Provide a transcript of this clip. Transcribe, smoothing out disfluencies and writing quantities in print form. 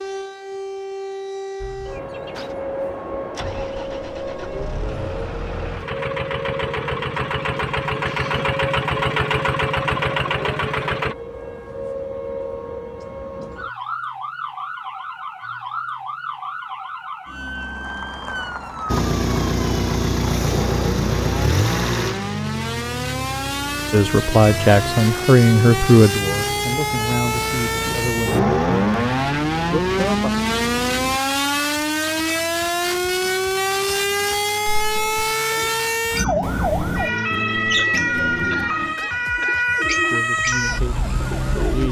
Replied Jackson, hurrying her through a door and looking round to see that the other women looked terrified. During the communication,